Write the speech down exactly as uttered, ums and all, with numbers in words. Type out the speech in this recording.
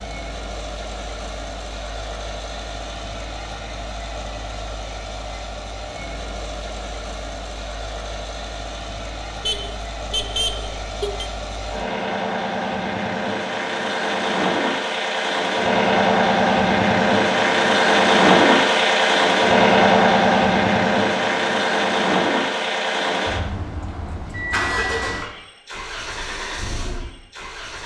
(no speech)